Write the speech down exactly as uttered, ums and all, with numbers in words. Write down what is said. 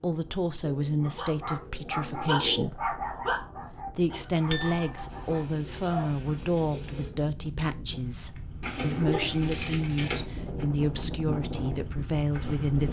All the torso was in a state of putrefaction. The extended legs, although firmer, were daubed with dirty patches, and motionless and mute in the obscurity that prevailed within the